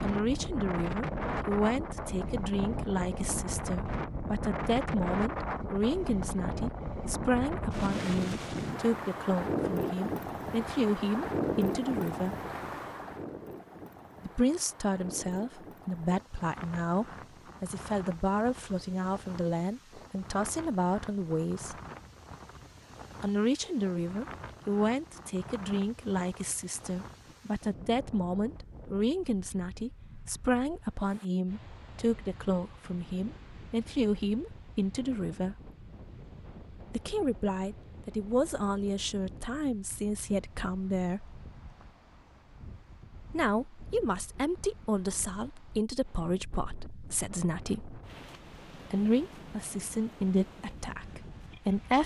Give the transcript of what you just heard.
On reaching the river, he went to take a drink like his sister, but at that moment, Ring Snati sprang upon him, took the cloak from him, and threw him into the river. The prince thought himself in a bad plight now, as he felt the barrel floating out from the land and tossing about on the waves. On reaching the river, he went to take a drink like his sister, but at that moment, Ring Snati sprang upon him, took the cloak from him, and threw him into the river. The king replied that it was only a short time since he had come there. "Now you must empty all the salt into the porridge pot," said Snati. And Ring assisted in the attack, and